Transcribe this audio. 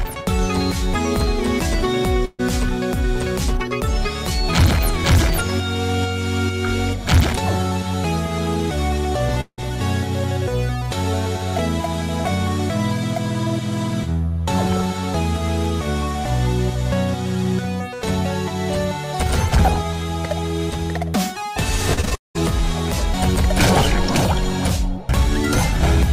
(no speech)